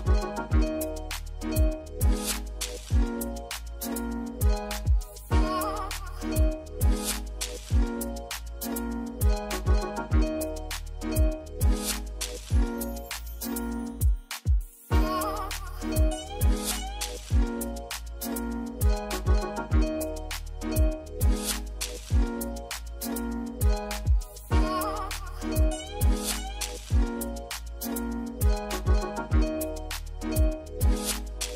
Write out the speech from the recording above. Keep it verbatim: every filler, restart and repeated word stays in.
(no speech)